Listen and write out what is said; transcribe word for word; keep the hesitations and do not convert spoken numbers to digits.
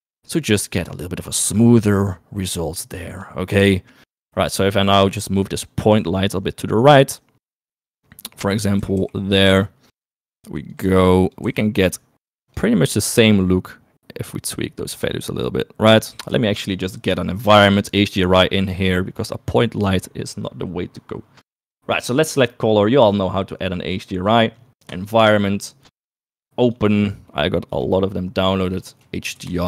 to just get a little bit of a smoother results there, okay? Right, so if I now just move this point light a bit to the right, for example, there we go, we can get pretty much the same look if we tweak those values a little bit, right? Let me actually just get an environment H D R I in here, because a point light is not the way to go. Right, so let's select color. You all know how to add an H D R I. Environment, open, I got a lot of them downloaded, H D